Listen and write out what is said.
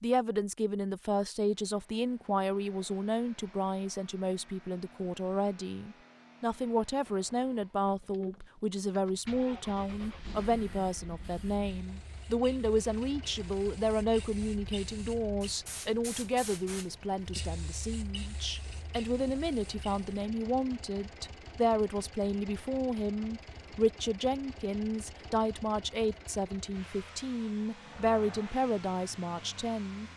The evidence given in the first stages of the inquiry was all known to Bryce and to most people in the court already. Nothing whatever is known at Barthorpe, which is a very small town, of any person of that name. The window is unreachable, there are no communicating doors, and altogether the room is planned to stand the siege. And within a minute he found the name he wanted. There it was plainly before him. Richard Jenkins, died March 8, 1715, buried in Paradise March 10.